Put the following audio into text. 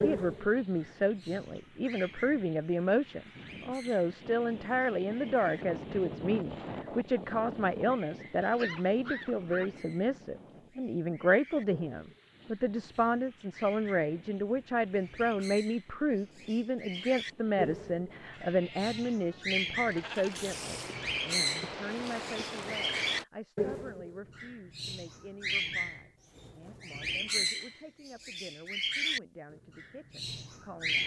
He had reproved me so gently, even approving of the emotion, although still entirely in the dark as to its meaning, which had caused my illness, that I was made to feel very submissive and even grateful to him. But the despondence and sullen rage into which I had been thrown made me proof even against the medicine of an admonition imparted so gently, and, turning my face away, I stubbornly refused to make any reply. Aunt Martha and Bridget were taking up the dinner when Kitty went down into the kitchen, calling out,